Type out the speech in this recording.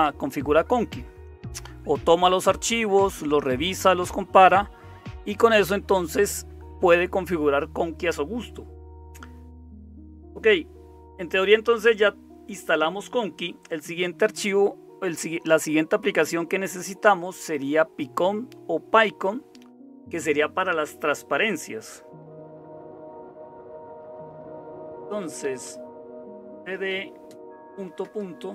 configura Conky, o toma los archivos, los revisa, los compara, y con eso entonces puede configurar Conky a su gusto. Ok, en teoría entonces ya instalamos Conky. El siguiente archivo, la siguiente aplicación que necesitamos sería Picon o PyCon, que sería para las transparencias. Entonces cd ...